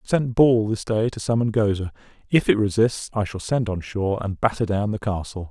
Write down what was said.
Sent Ball this day to summon Goza. If it resists, I shall send on shore and batter down the castle.